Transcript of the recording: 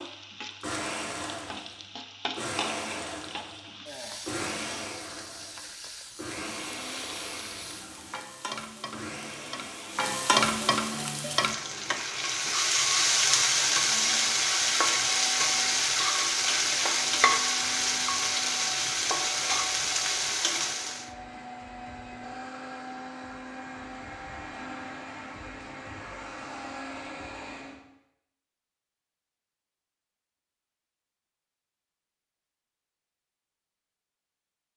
(no speech)